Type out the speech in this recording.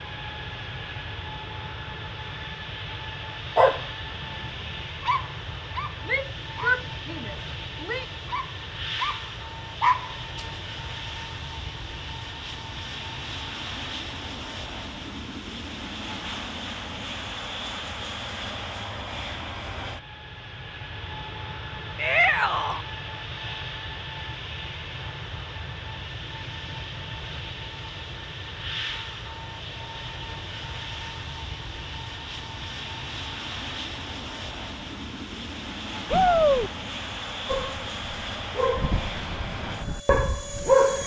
(no speech)